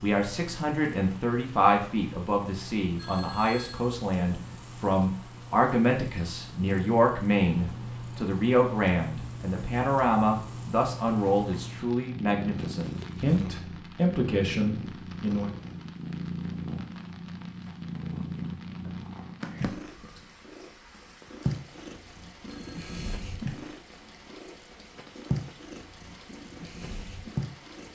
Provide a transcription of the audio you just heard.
We are 635 feet above the sea on the highest coastland from Argomenticus near York, Maine, to the Rio Grande, and the panorama thus unrolled is truly magnificent. Implication in